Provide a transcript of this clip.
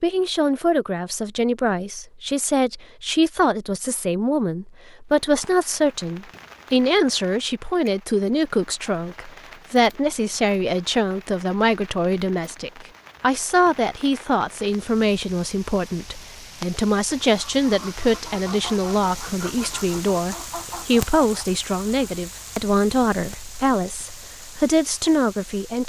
Being shown photographs of Jenny Bryce, she said she thought it was the same woman, but was not certain. In answer, she pointed to the new cook's trunk, that necessary adjunct of the migratory domestic. I saw that he thought the information was important, and to my suggestion that we put an additional lock on the east wing door, he opposed a strong negative. I had one daughter, Alice, who did stenography and